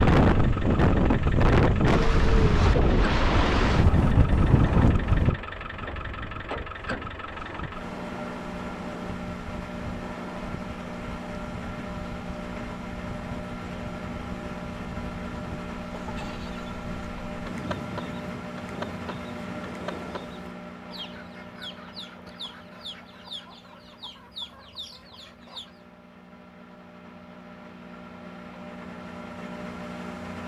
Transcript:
(no speech)